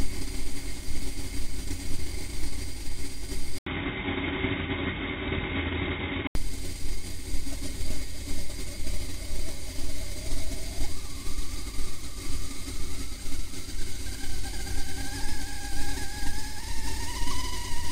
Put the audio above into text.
(no speech)